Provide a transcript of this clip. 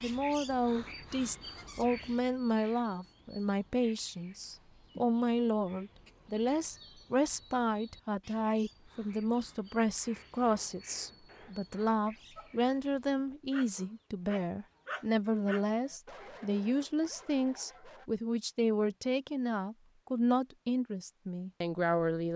The more this augment my love and my patience, O my Lord, the less respite had I from the most oppressive crosses, but love rendered them easy to bear. Nevertheless, the useless things with which they were taken up could not interest me. And gradually